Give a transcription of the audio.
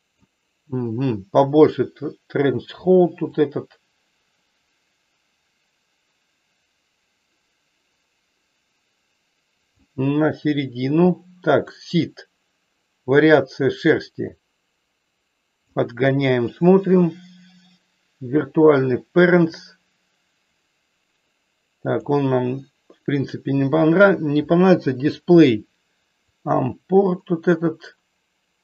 Побольше тренч-холл тут этот. На середину. Так, сит. Вариация шерсти. Подгоняем, смотрим. Виртуальный parents. Так, он нам в принципе не понравится. Дисплей. Ампорт тут этот.